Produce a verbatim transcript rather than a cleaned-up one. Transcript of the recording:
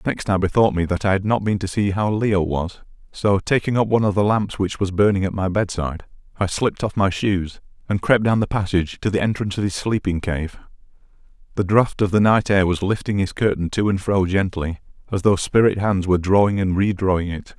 Next I bethought me that I had not been to see how Leo was, so taking up one of the lamps which was burning at my bedside, I slipped off my shoes and crept down the passage to the entrance of his sleeping cave. The draught of the night air was lifting his curtain to and fro gently, as though spirit hands were drawing and redrawing it.